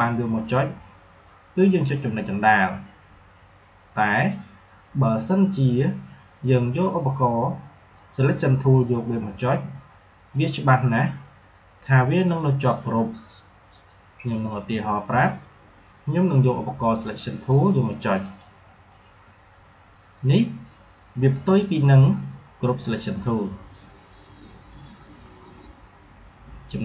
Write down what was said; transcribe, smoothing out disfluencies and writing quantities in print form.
ban được một chói cứ dương sẽ chụp này chẳng đà tại bờ sân chia dừng vô ô có selection tool vô về một chói viết bàn nè thà viết nó chọn group nhưng mà tiền họ prep nhóm nâng vô ô có selection tool vô một chói ní việc tôi bị nâng group selection tool